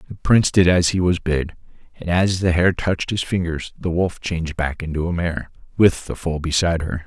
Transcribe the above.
The prince did as he was bid, and as the hare touched his fingers, the wolf changed back into a mare, with the foal beside her.